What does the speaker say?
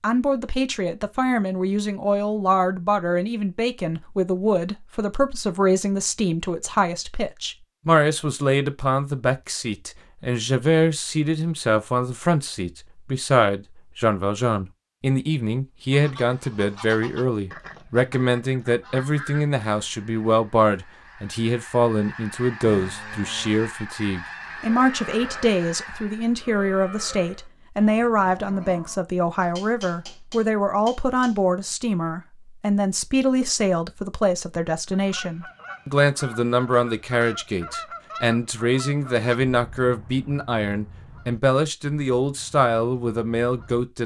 On board the Patriot, the firemen were using oil, lard, butter, and even bacon with the wood for the purpose of raising the steam to its highest pitch. Marius was laid upon the back seat, and Javert seated himself on the front seat, beside Jean Valjean. In the evening, he had gone to bed very early, recommending that everything in the house should be well barred, and he had fallen into a doze through sheer fatigue. A march of 8 days through the interior of the state, and they arrived on the banks of the Ohio River, where they were all put on board a steamer, and then speedily sailed for the place of their destination. A glance of the number on the carriage gate, and raising the heavy knocker of beaten iron, embellished in the old style with a male goat